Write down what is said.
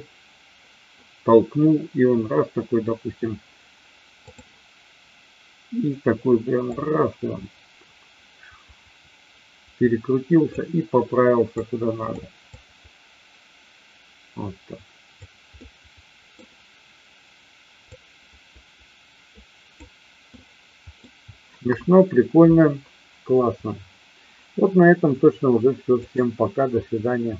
толкнул, и он раз такой, допустим, и такой прям раз он перекрутился и поправился куда надо. Вот так. Смешно, прикольно, классно. Вот на этом точно уже все. Всем пока, до свидания.